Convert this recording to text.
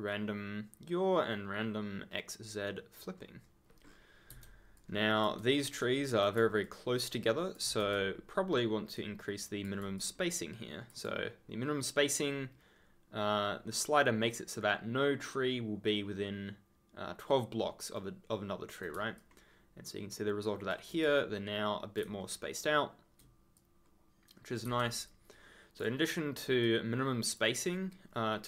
random yaw and random XZ flipping. Now these trees are very, very close together, so probably want to increase the minimum spacing here. So the minimum spacing, the slider makes it so that no tree will be within 12 blocks of another tree, right? And so you can see the result of that here. They're now a bit more spaced out, which is nice. So in addition to minimum spacing, to